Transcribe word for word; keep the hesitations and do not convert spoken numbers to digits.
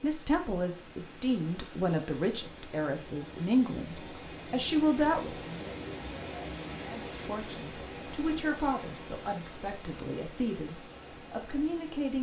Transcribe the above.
Miss Temple is esteemed one of the richest heiresses in England, as she will doubtless inherit the immense fortune to which her father so unexpectedly acceded, of communicating